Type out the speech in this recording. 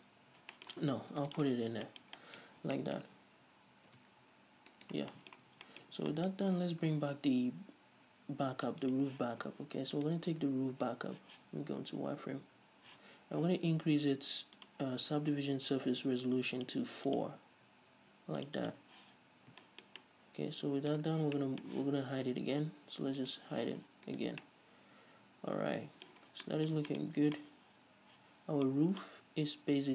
No, I'll put it in there like that. Yeah. So with that done, let's bring back the roof backup. Okay, so we're going to take the roof backup. I'm going to wireframe. I'm going to increase its subdivision surface resolution to 4, like that. Okay, so with that done, we're gonna hide it again. So let's just hide it again. All right, so that is looking good. Our roof is basically